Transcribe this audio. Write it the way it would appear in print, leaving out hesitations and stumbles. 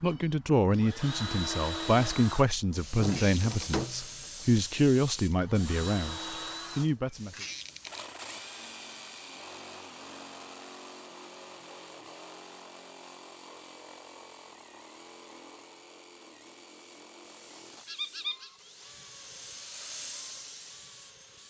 not going to draw any attention to himself by asking questions of present-day inhabitants, whose curiosity might then be aroused. He knew better methods.